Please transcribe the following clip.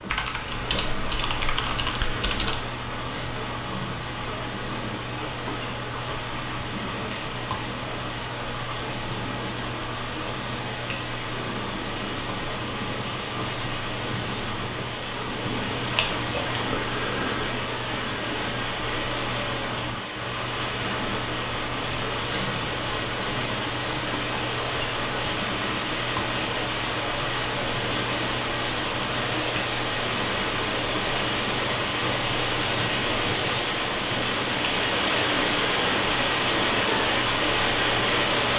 (no speech)